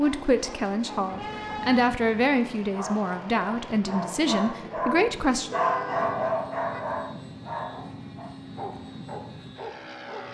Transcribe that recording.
would quit Kellynch Hall, and after a very few days more of doubt and indecision, the great question